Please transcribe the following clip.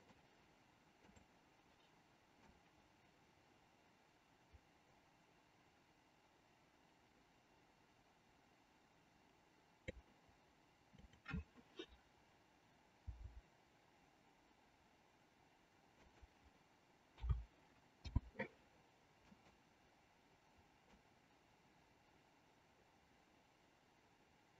(no speech)